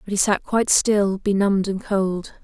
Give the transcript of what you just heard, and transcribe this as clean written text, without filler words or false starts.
but he sat quite still, benumbed and cold.